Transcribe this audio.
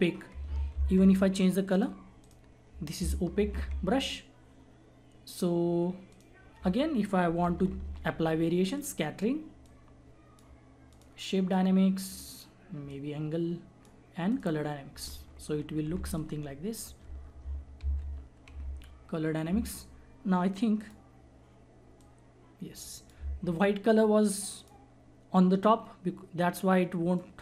opaque. Even if I change the color, this is opaque brush. So again, if I want to apply variation, scattering, shape dynamics, maybe angle, and color dynamics, so it will look something like this. Color dynamics. Now I think, yes, the white color was on the top, that's why it won't